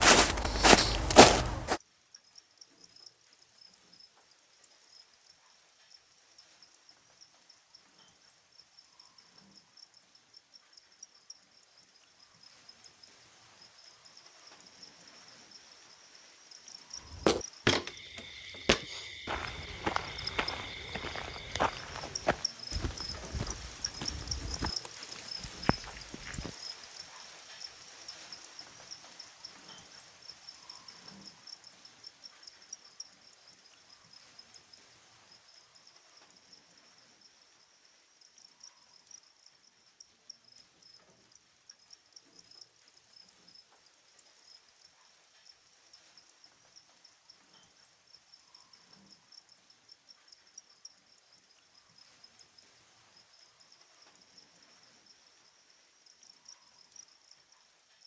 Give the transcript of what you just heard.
(no speech)